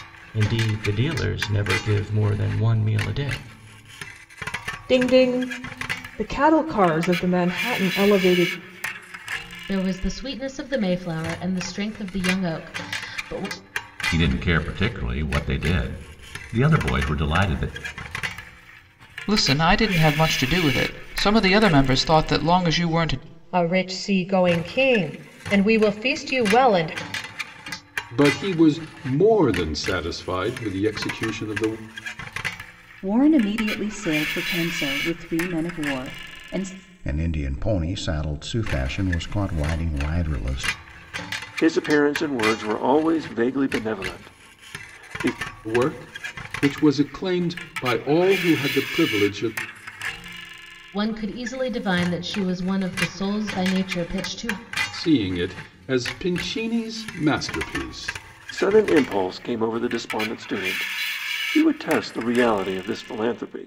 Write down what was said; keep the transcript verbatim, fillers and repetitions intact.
Indeed, the dealers never give more than one meal a day. Ding ding! The cattle cars of the Manhattan Elevated. There was the sweetness of the Mayflower and the strength of the young oak, but he didn't care particularly what they did. The other boys were delighted that... Listen, I didn't have much to do with it. Some of the other members thought that long as you weren't a, a rich sea-going king, and we will feast you well and... But he was more than satisfied with the execution of the... Warren immediately sailed for Canso with three men of war, and... An Indian pony saddled Sioux fashion was caught riding riderless. His appearance and words were always vaguely benevolent. The work, which was acclaimed by all who had the privilege of... One could easily divine that she was one of the souls by nature pitched to... Seeing it as Pincini's masterpiece. Sudden impulse came over the despondent student. He would test the reality of this philanthropy.